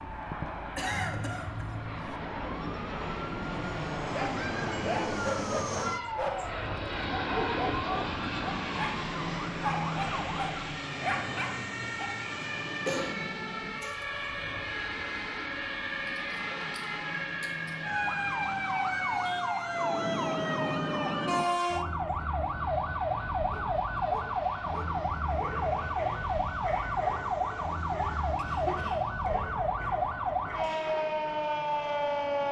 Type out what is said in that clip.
(no speech)